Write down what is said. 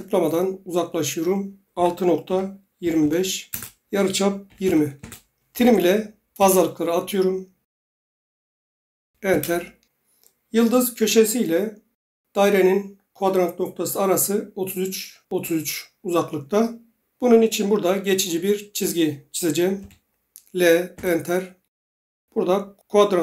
tıklamadan uzaklaşıyorum. 6.25 yarıçap 20. Trim ile fazlalıkları atıyorum. Enter. Yıldız köşesi ile dairenin kuadrant noktası arası 33 uzaklıkta. Bunun için burada geçici bir çizgi çizeceğim. L, enter. Burada kuadrant